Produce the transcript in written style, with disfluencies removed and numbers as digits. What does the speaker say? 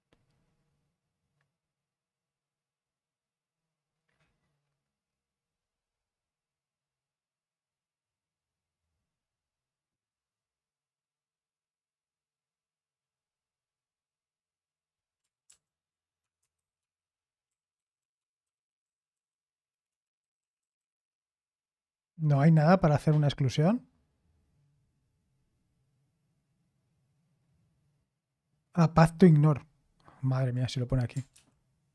¿No hay nada para hacer una exclusión? Ah, path to ignore. Madre mía, si lo pone aquí.